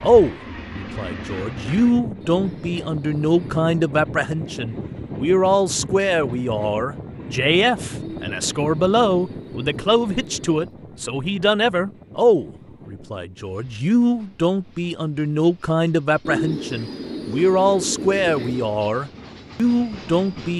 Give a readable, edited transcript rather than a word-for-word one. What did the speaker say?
"Oh," replied George, "you don't be under no kind of apprehension. We're all square, we are. JF, and a score below, with a clove hitch to it, so he done ever." "Oh," replied George, "you don't be under no kind of apprehension. We're all square, we are. You don't be